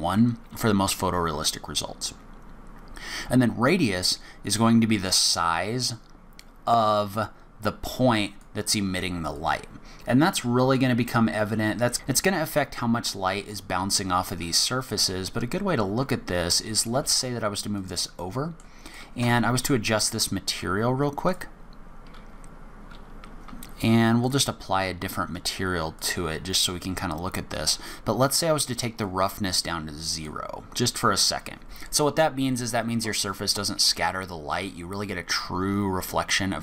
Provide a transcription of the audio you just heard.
1 for the most photorealistic results. And then radius is going to be the size of the point that's emitting the light. And that's really going to become evident. It's going to affect how much light is bouncing off of these surfaces. But a good way to look at this is, let's say that I was to move this over and I was to adjust this material real quick. And we'll just apply a different material to it just so we can kind of look at this. But let's say I was to take the roughness down to 0 just for a second. So what that means is your surface doesn't scatter the light. You really get a true reflection of